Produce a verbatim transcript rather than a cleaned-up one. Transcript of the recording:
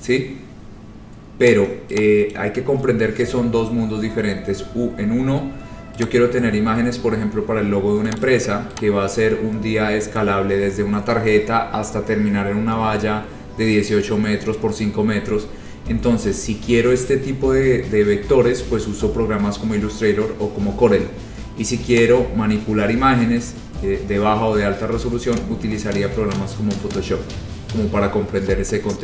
¿sí? Pero eh, hay que comprender que son dos mundos diferentes. En uno, yo quiero tener imágenes, por ejemplo, para el logo de una empresa, que va a ser un día escalable desde una tarjeta hasta terminar en una valla de dieciocho metros por cinco metros. Entonces, si quiero este tipo de, de vectores, pues uso programas como Illustrator o como Corel. Y si quiero manipular imágenes eh, de baja o de alta resolución, utilizaría programas como Photoshop, como para comprender ese contexto.